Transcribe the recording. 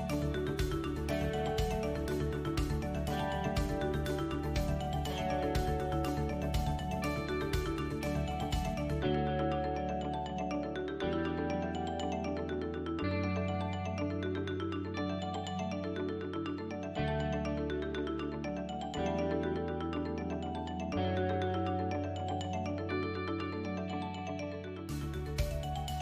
(no speech)